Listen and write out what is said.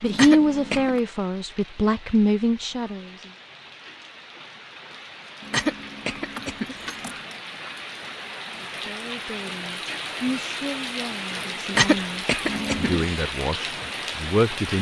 But here was a fairy forest with black moving shadows. During that wash, he worked it in